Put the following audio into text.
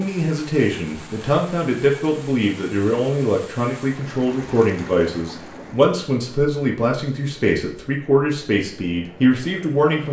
hesitation, and Tom found it difficult to believe that they were only electronically controlled recording devices. Once, when supposedly blasting through space at 3/4 space speed, he received a warning from